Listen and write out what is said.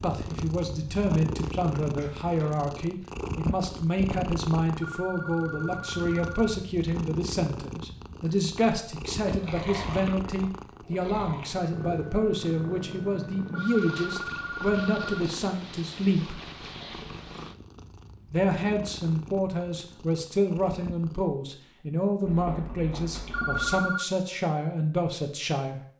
But if he was determined to plunder the hierarchy, he must make up his mind to forego the luxury of persecuting the dissenters. The disgust excited by his venality, the alarm excited by the policy of which he was the eulogist, were not to be sung to sleep. Their heads and quarters were still rotting on poles in all the market places of Somersetshire and Dorsetshire.